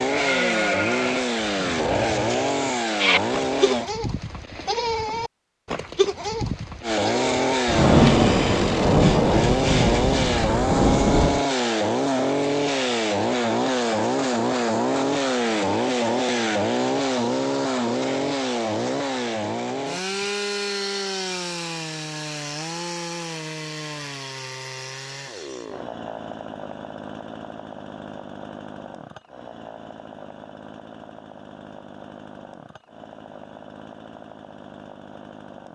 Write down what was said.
(no speech)